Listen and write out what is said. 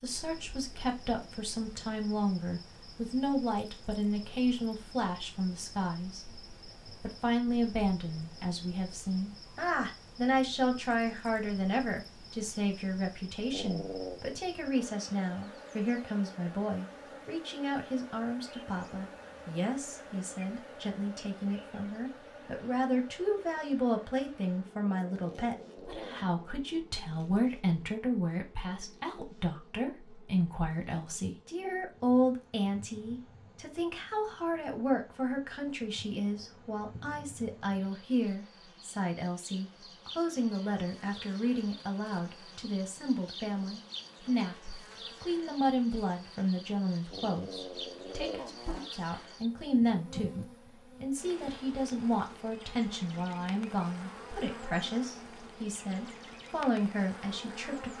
The search was kept up for some time longer, with no light but an occasional flash from the skies, but finally abandoned, as we have seen. Ah, then I shall try harder than ever to save your reputation. But take a recess now, for here comes my boy, reaching out his arms to Papa. Yes, he said, gently taking it from her, but rather too valuable a plaything for my little pet. But how could you tell where it entered or where it passed out, Doctor? Inquired Elsie. Dear old auntie, to think how hard at work for her country she is, while I sit idle here, sighed Elsie, closing the letter after reading it aloud to the assembled family. Now, clean the mud and blood from the gentleman's clothes. Take his boots out and clean them too, and see that he doesn't want for attention while I am gone. Put it, precious, he said, following her as she tripped